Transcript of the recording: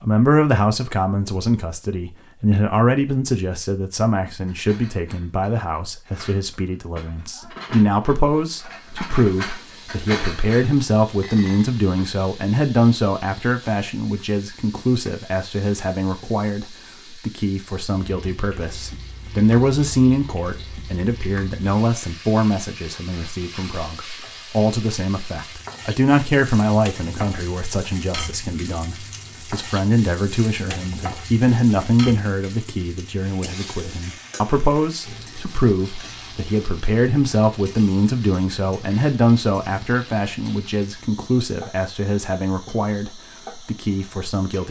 A member of the House of Commons was in custody, and it had already been suggested that some action should be taken by the House as to his speedy deliverance. He now proposed to prove that he had prepared himself with the means of doing so, and had done so after a fashion which is conclusive as to his having required the key for some guilty purpose. Then there was a scene in court, and it appeared that no less than 4 messages had been received from Prague, all to the same effect. "I do not care for my life in a country where such injustice can be done." His friend endeavored to assure him that even had nothing been heard of the key, the jury would have acquitted him. Now proposed to prove that he had prepared himself with the means of doing so, and had done so after a fashion which is conclusive as to his having required the key for some guilty